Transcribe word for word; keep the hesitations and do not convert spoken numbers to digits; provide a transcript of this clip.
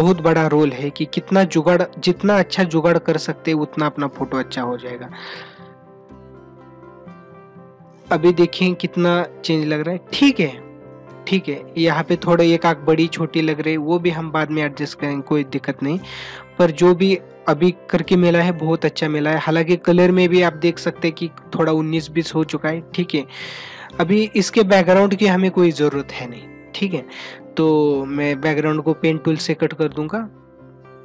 बहुत बड़ा रोल है कि कितना जुगाड़, जितना अच्छा जुगाड़ कर सकते उतना अपना फोटो अच्छा हो जाएगा। अभी देखिए कितना चेंज लग रहा है। ठीक है ठीक है, यहाँ पे थोड़े एक आंख बड़ी छोटी लग रही है, वो भी हम बाद में एडजस्ट करेंगे, कोई दिक्कत नहीं। पर जो भी अभी करके मिला है बहुत अच्छा मिला है। हालांकि कलर में भी आप देख सकते हैं कि थोड़ा उन्नीस बीस हो चुका है। ठीक है, अभी इसके बैकग्राउंड की हमें कोई ज़रूरत है नहीं। ठीक है, तो मैं बैकग्राउंड को पेन टूल से कट कर दूंगा।